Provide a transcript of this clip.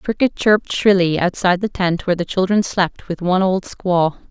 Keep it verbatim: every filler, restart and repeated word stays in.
Cricket chirped shrilly outside the tent where the children slept with one old squaw.